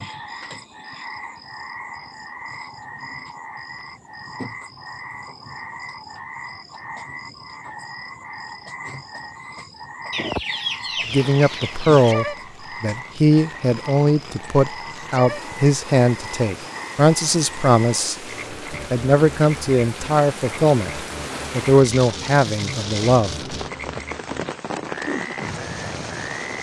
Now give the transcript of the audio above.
Giving up the pearl that he had only to put out his hand to take. Francis's promise had never come to entire fulfillment, but there was no having of the love.